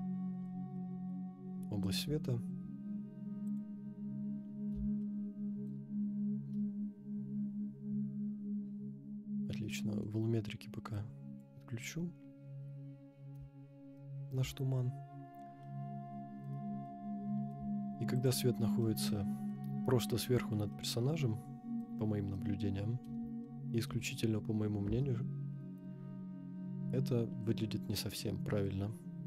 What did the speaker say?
Область света. Отлично. Волуметрики пока отключу. Наш туман. И когда свет находится просто сверху над персонажем, по моим наблюдениям, и исключительно по моему мнению, это выглядит не совсем правильно.